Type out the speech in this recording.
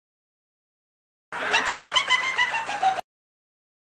(no speech)